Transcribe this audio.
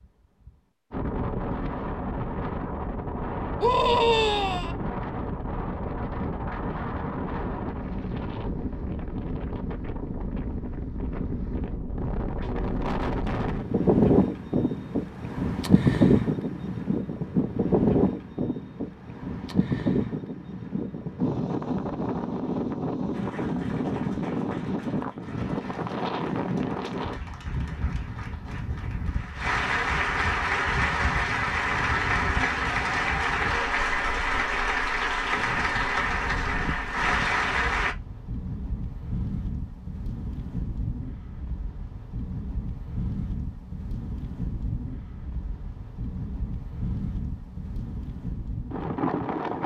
(no speech)